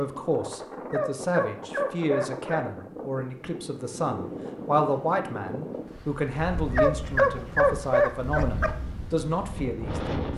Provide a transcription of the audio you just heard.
Of course, that the savage fears a cannon or an eclipse of the sun, while the white man, who can handle the instrument and prophesy the phenomenon, does not fear these things.